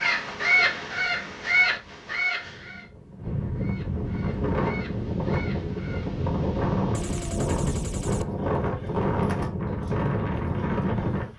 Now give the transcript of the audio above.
(no speech)